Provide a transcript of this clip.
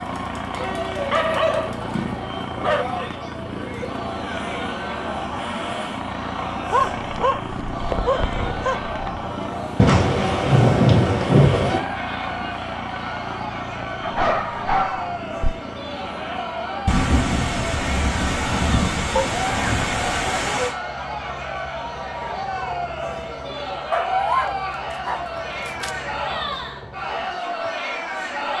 (no speech)